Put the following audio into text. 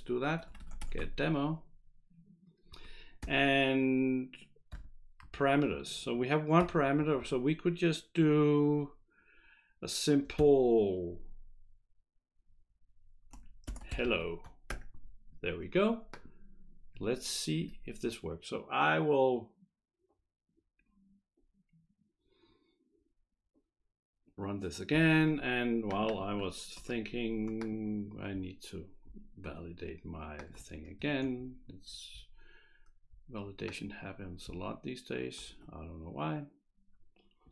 do that, get demo, and parameters. So we have one parameter, so we could just do a simple hello. There we go. Let's see if this works. So I will run this again, and while I was thinking, I need to validate my thing again. Validation happens a lot these days. I don't know why.